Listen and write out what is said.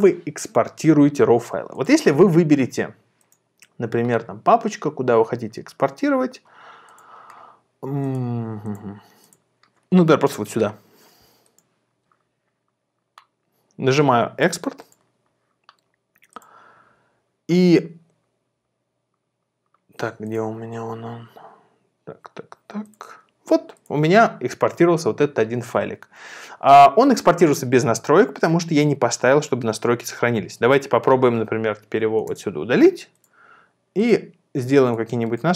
вы экспортируете RAW файлы. Вот если вы выберете, например, там папочка, куда вы хотите экспортировать, ну, да, просто вот сюда. Нажимаю «Экспорт». И так, где у меня он? Так. Вот у меня экспортировался вот этот один файлик. Он экспортируется без настроек, потому что я не поставил, чтобы настройки сохранились. Давайте попробуем, например, теперь его отсюда удалить. И сделаем какие-нибудь настройки.